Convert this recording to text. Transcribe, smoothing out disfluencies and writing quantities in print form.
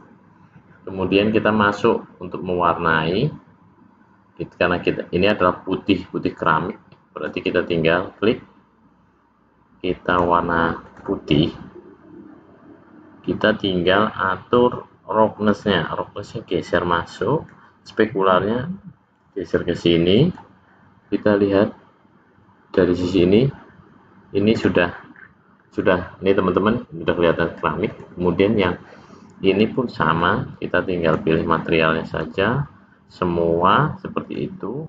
Kemudian kita masuk untuk mewarnai. Karena ini adalah putih keramik, berarti kita tinggal klik, kita warna putih, kita tinggal atur roughness-nya geser masuk, spekularnya geser ke sini. Kita lihat dari sisi ini sudah ini teman-teman, sudah kelihatan keramik. Kemudian yang ini pun sama, kita tinggal pilih materialnya saja, semua seperti itu.